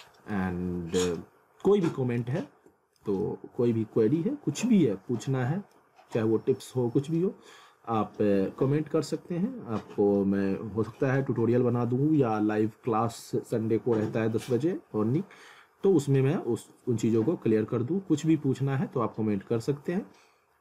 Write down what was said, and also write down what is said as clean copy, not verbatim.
And कोई भी comment है तो कोई भी क्वेरी है, कुछ भी है पूछना है, चाहे वो टिप्स हो कुछ भी हो, आप कमेंट कर सकते हैं। आपको मैं हो सकता है ट्यूटोरियल बना दूँ या लाइव क्लास संडे को रहता है 10 बजे मॉर्निंग, तो उसमें मैं उन चीज़ों को क्लियर कर दूँ। कुछ भी पूछना है तो आप कमेंट कर सकते हैं।